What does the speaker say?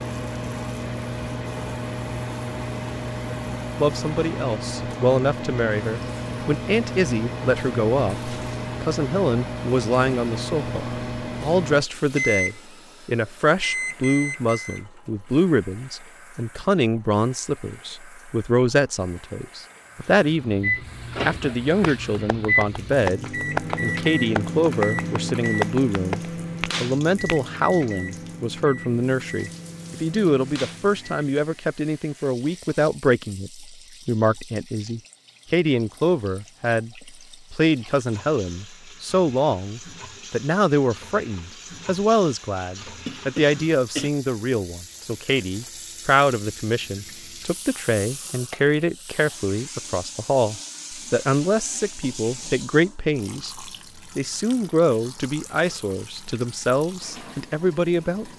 Love somebody else well enough to marry her. When Aunt Izzie let her go up, Cousin Helen was lying on the sofa, all dressed for the day, in a fresh blue muslin with blue ribbons and cunning bronze slippers with rosettes on the toes. That evening, after the younger children were gone to bed, and Katie and Clover were sitting in the blue room, a lamentable howling was heard from the nursery. "If you do, it'll be the first time you ever kept anything for a week without breaking it," remarked Aunt Izzie. Katie and Clover had played Cousin Helen so long that now they were frightened, as well as glad, at the idea of seeing the real one. So Katie, proud of the commission, took the tray and carried it carefully across the hall. That unless sick people take great pains, they soon grow to be eyesores to themselves and everybody about them.